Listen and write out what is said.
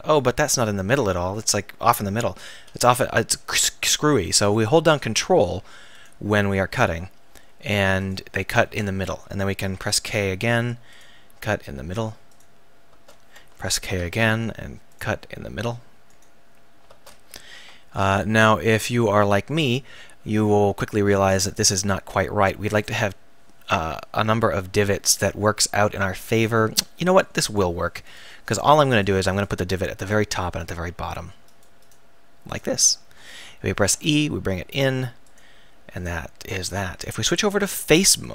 Oh, but that's not in the middle at all. It's like off in the middle. It's off. It's screwy. So we hold down Control when we are cutting, and they cut in the middle. And then we can press K again, cut in the middle. Press K again and cut in the middle. Now, if you are like me, you will quickly realize that this is not quite right. We'd like to have a number of divots that works out in our favor. You know what? This will work, because all I'm going to do is I'm going to put the divot at the very top and at the very bottom, like this. If we press E, we bring it in, and that is that. If we switch over to face mode,